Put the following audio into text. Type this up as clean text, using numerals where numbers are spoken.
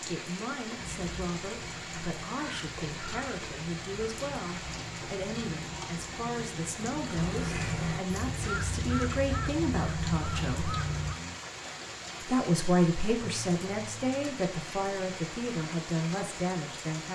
"It might," said Robert, "but I should think Terrapin would do as well. At any rate, as far as the snow goes, and that seems to be the great thing about Tonto." That was why the paper said next day that the fire at the theater had done less damage than